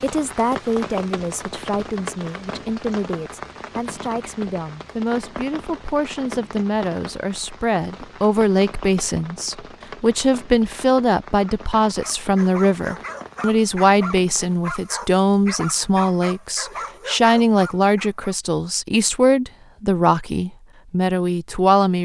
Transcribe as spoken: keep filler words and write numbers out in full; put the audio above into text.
It is that very tenderness which frightens me, which intimidates, and strikes me dumb. The most beautiful portions of the meadows are spread over lake basins, which have been filled up by deposits from the river. Yosemite's wide basin with its domes and small lakes, shining like larger crystals. Eastward, the rocky, meadowy Tuolumne